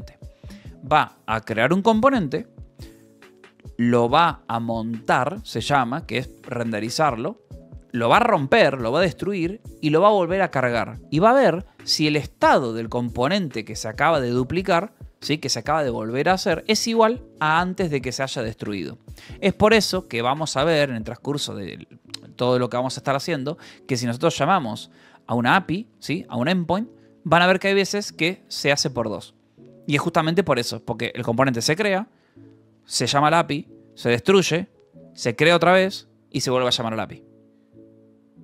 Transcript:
componente. Va a crear un componente, lo va a montar, se llama, que es renderizarlo, lo va a romper, lo va a destruir y lo va a volver a cargar. Y va a ver si el estado del componente que se acaba de duplicar, ¿sí?, que se acaba de volver a hacer, es igual a antes de que se haya destruido. Es por eso que vamos a ver en el transcurso de todo lo que vamos a estar haciendo, que si nosotros llamamos a una API, ¿sí?, a un endpoint, van a ver que hay veces que se hace por 2. Y es justamente por eso, porque el componente se crea, se llama a la API, se destruye, se crea otra vez y se vuelve a llamar a la API.